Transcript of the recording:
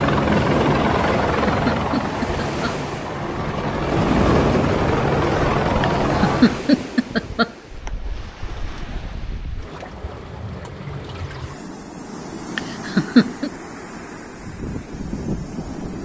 (no speech)